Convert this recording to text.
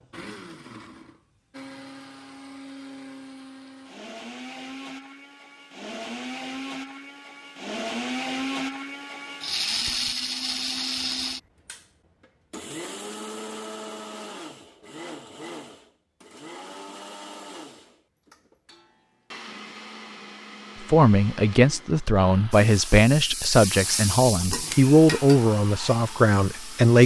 Forming against the throne by his banished subjects in Holland, he rolled over on the soft ground and lay